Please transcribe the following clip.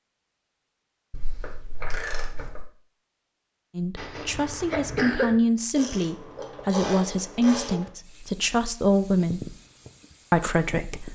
Trusting his companion simply, as it was his instinct to trust all women, cried Frederick.